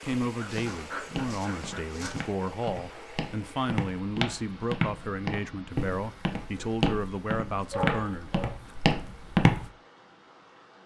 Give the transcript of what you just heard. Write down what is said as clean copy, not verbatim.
came over daily, or almost daily, to Gore Hall, and finally, when Lucy broke off her engagement to Beryl, he told her of the whereabouts of Bernard.